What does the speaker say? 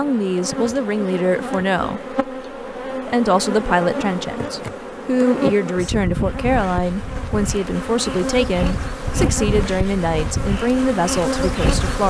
Among these was the ringleader Fourneau, and also the pilot Trenchant, who, eager to return to Fort Caroline, whence he had been forcibly taken, succeeded during the night in bringing the vessel to the coast of Florida.